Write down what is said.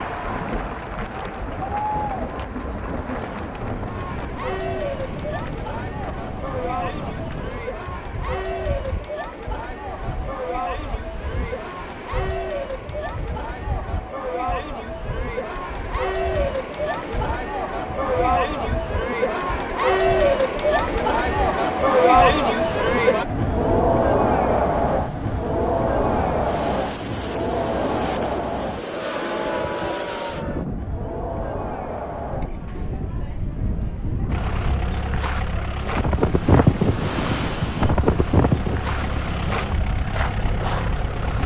(no speech)